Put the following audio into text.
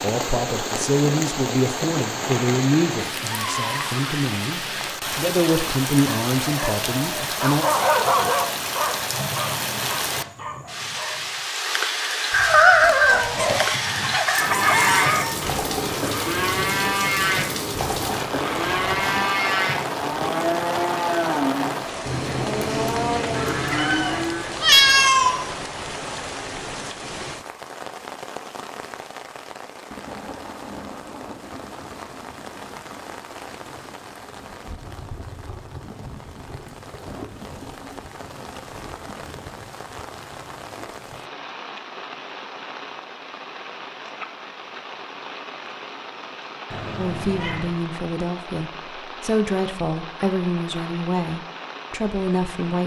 All proper facilities will be afforded for the removal of himself and command, together with company arms and property, and all. Fever being in Philadelphia. So dreadful, everyone was running away. Trouble enough from white